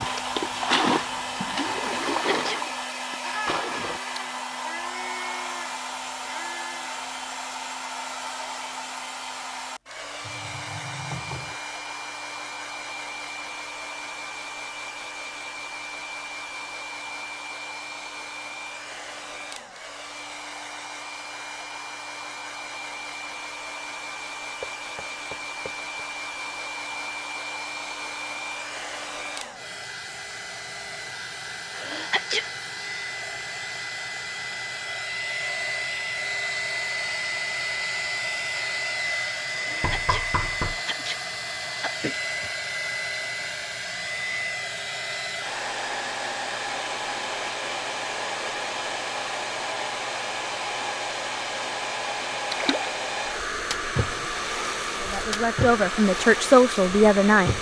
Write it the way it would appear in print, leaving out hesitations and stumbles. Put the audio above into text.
Left over from the church social the other night.